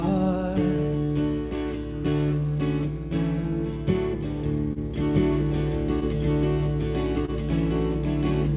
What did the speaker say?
(no speech)